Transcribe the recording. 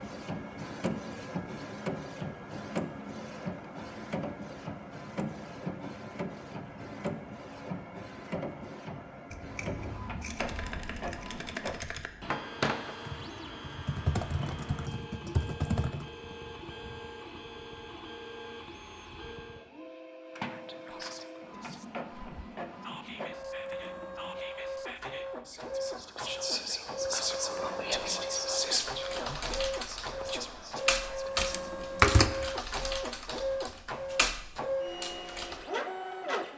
(no speech)